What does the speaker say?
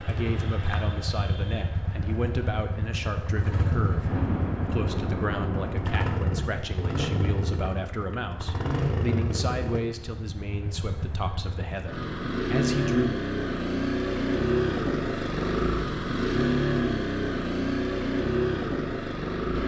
I gave him a pat on the side of the neck, and he went about in a sharp-driven curve, close to the ground like a cat when scratchingly she wheels about after a mouse, leaning sideways till his mane swept the tops of the heather. As he drew...